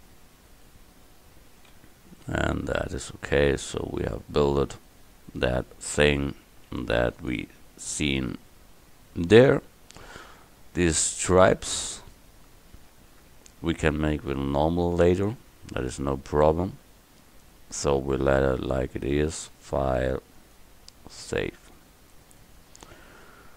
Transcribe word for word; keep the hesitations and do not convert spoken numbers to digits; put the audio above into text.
and that is okay. So we have built that thing that we seen there. These stripes we can make with normal later, that is no problem. So we let it like it is, file, save.